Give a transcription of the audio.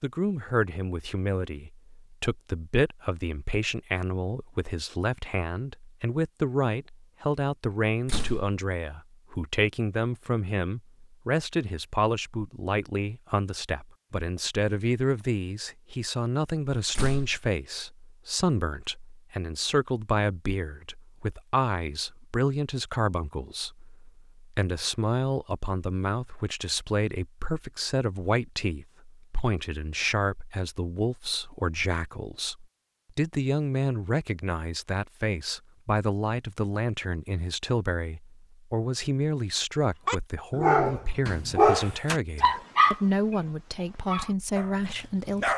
The groom heard him with humility, took the bit of the impatient animal with his left hand, and with the right held out the reins to Andrea, who, taking them from him, rested his polished boot lightly on the step. But instead of either of these, he saw nothing but a strange face, sunburnt and encircled by a beard, with eyes brilliant as carbuncles, and a smile upon the mouth which displayed a perfect set of white teeth, pointed and sharp as the wolf's or jackal's. Did the young man recognize that face by the light of the lantern in his tilbury, or was he merely struck with the horrible appearance of his interrogator? But no one would take part in so rash and ill-treated